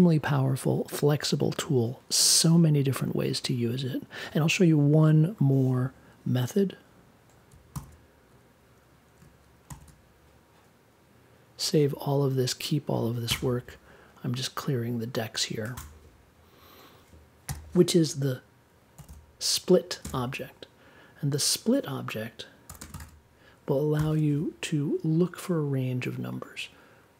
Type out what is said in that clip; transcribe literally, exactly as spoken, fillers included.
powerful, flexible tool. So many different ways to use it. And I'll show you one more method. Save all of this, keep all of this work. I'm just clearing the decks here, which is the split object. And the split object will allow you to look for a range of numbers.